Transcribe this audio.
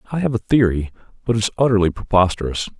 I have a theory, but it's utterly preposterous.